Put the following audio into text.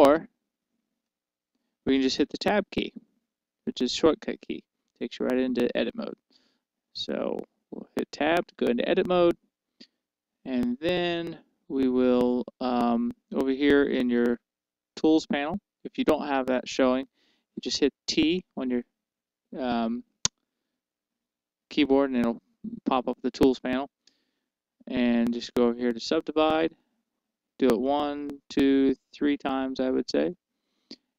Or we can just hit the Tab key, which is shortcut key. Takes you right into edit mode. So we'll hit Tab to go into edit mode, and then we will over here in your tools panel, if you don't have that showing, you just hit T on your keyboard and it'll pop up the tools panel, and just go over here to subdivide. Do it 1, 2, 3 times, I would say,